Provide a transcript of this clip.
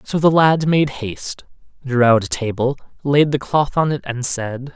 So the lad made haste, drew out a table, laid the cloth on it, and said,